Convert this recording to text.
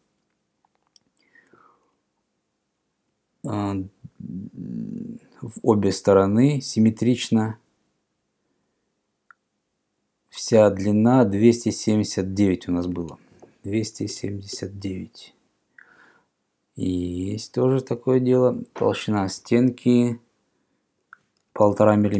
в обе стороны симметрично. Вся длина 279 у нас было. 279. И есть тоже такое дело. Толщина стенки 1,5 мм.